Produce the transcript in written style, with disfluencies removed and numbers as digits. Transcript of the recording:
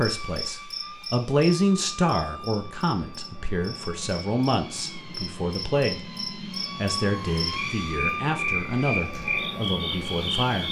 First place, a blazing star or comet appeared for several months before the plague, as there did the year after another, a little before the fire.